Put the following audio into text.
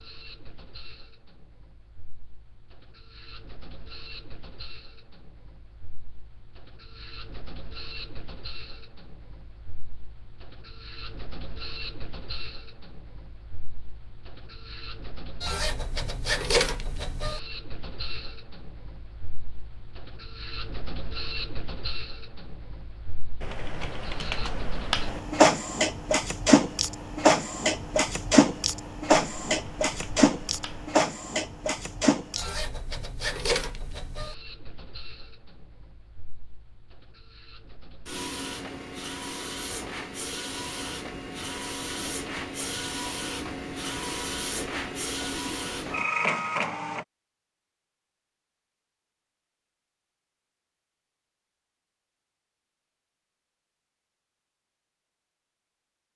(no speech)